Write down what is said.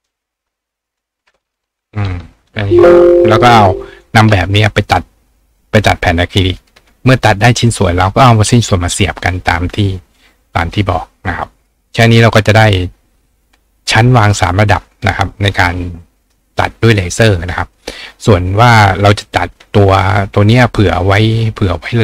อันนี้แล้วก็เอานำแบบนี้ไปตัดแผ่นอะคริลิกเมื่อตัดได้ชิ้นส่วนเราก็เอาชิ้นส่วนมาเสียบกันตามที่บอกนะครับแค่นี้เราก็จะได้ชั้นวาง3ระดับนะครับในการตัดด้วยเลเซอร์นะครับส่วนว่าเราจะตัดตัวนี้เผื่อไว้